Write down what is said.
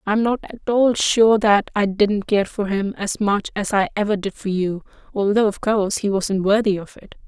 I'm not at all sure that I didn't care for him as much as I ever did for you, although of course he wasn't worthy of it.